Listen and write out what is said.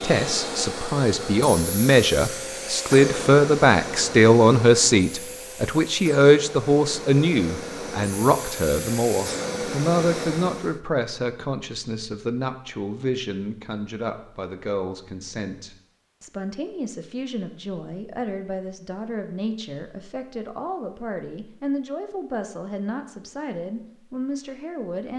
Tess, surprised beyond measure, slid further back still on her seat, at which he urged the horse anew and rocked her the more. The mother could not repress her consciousness of the nuptial vision conjured up by the girl's consent. Spontaneous effusion of joy, uttered by this daughter of nature, affected all the party, and the joyful bustle had not subsided when Mr. Harewood